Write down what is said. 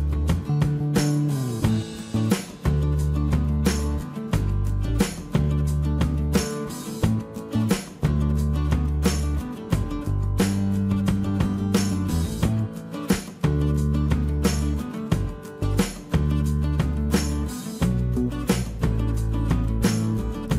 (no speech)